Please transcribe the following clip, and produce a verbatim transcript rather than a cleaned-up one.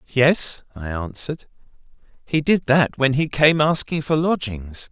"Yes," I answered. "He did that when he came asking for lodgings."